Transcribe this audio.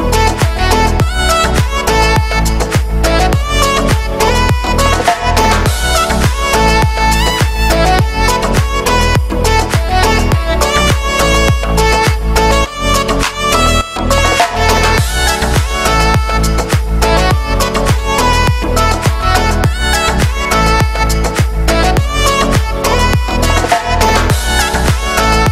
(no speech)